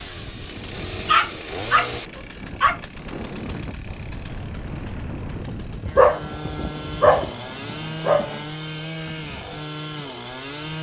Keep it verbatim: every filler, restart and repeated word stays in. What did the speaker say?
(no speech)